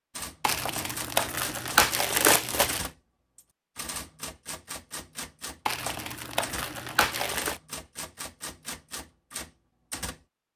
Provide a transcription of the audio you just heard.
(no speech)